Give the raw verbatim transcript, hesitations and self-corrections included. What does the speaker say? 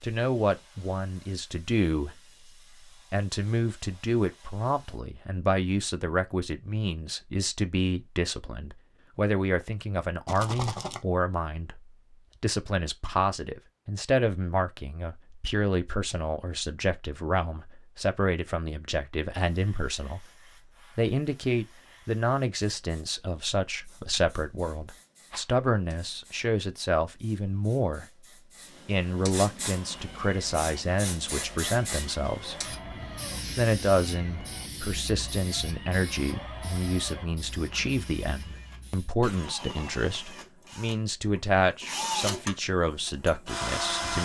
to know what one is to do, and to move to do it promptly and by use of the requisite means is to be disciplined, whether we are thinking of an army or a mind. Discipline is positive, instead of marking a purely personal or subjective realm, separated from the objective and impersonal. They indicate the non-existence of such a separate world. Stubbornness shows itself even more in reluctance to criticize ends which present themselves than it does in persistence and energy in the use of means to achieve the end. Importance to interest means to attach some feature of seductiveness to